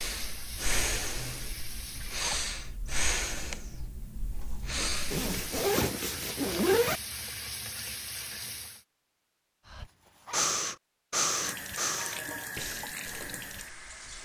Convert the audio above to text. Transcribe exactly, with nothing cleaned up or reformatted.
(no speech)